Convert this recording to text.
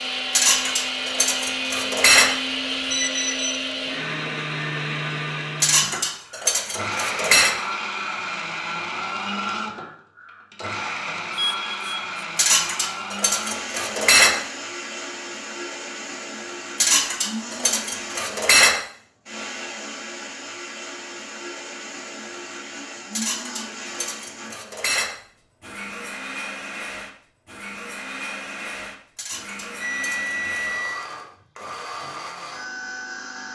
(no speech)